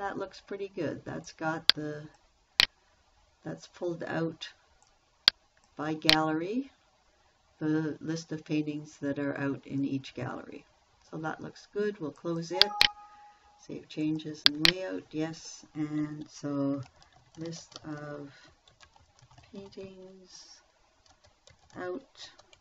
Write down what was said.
That looks pretty good. That's pulled out by gallery, the list of paintings that are out in each gallery. So that looks good. We'll close it. Save changes and layout, yes. And so list of paintings out